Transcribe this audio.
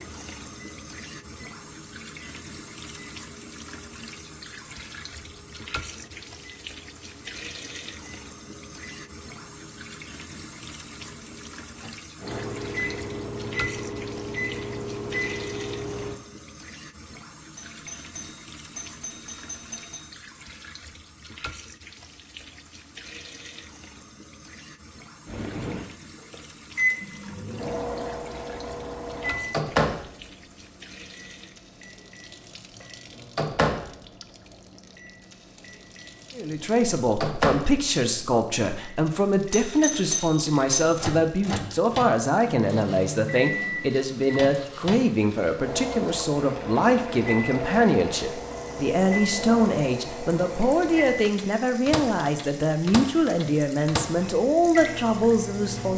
Traceable from picture sculpture and from a definite response in myself to their beauty. So far as I can analyze the thing, it has been a craving for a particular sort of life-giving companionship. The early Stone Age, when the poor dear things never realized that their mutual endearments meant all the troubles and responsibilities